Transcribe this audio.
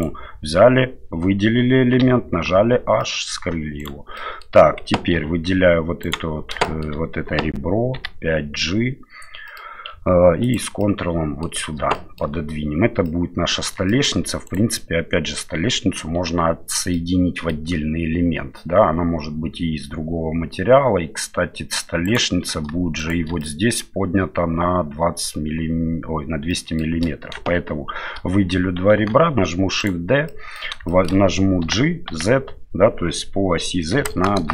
Взяли, выделили элемент, нажали H, скрыли его. Так, теперь выделяю вот это ребро 5G. И с контролом вот сюда пододвинем. Это будет наша столешница. В принципе, опять же, столешницу можно отсоединить в отдельный элемент. Да, она может быть и из другого материала. И, кстати, столешница будет же и вот здесь поднята на 200 миллиметров. Поэтому выделю два ребра, нажму Shift-D, нажму G, Z, да, то есть по оси Z на